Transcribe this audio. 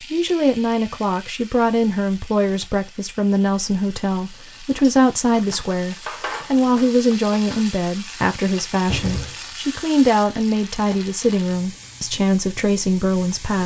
Usually at 9 o'clock she brought in her employer's breakfast from the Nelson Hotel, which was outside the square, and while he was enjoying it in bed, after his fashion, she cleaned out and made tidy the sitting room, chance of tracing Berwin's past.